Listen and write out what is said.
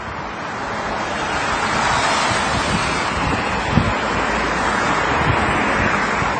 (no speech)